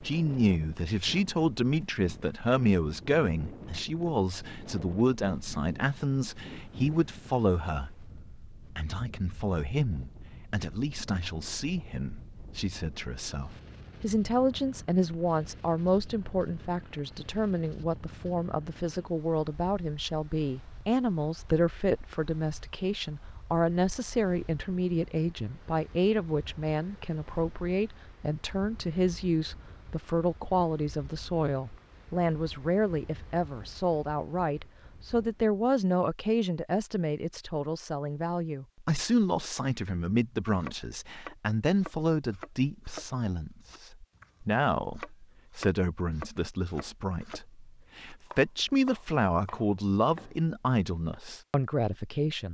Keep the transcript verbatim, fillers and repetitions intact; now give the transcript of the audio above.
She knew that if she told Demetrius that Hermia was going, as she was, to the wood outside Athens, he would follow her. "And I can follow him, and at least I shall see him," she said to herself. His intelligence and his wants are most important factors determining what the form of the physical world about him shall be. Animals that are fit for domestication are a necessary intermediate agent by aid of which man can appropriate and turn to his use the fertile qualities of the soil. Land was rarely, if ever, sold outright, so that there was no occasion to estimate its total selling value. I soon lost sight of him amid the branches, and then followed a deep silence. "Now," said Oberon to this little sprite, "fetch me the flower called Love in Idleness." On gratification,